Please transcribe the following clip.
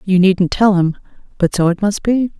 You needn't tell him, but so it must be.